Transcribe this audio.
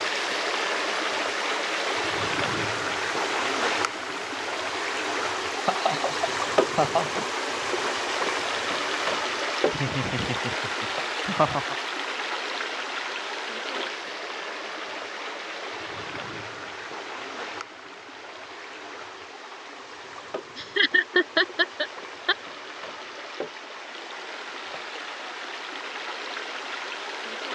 (no speech)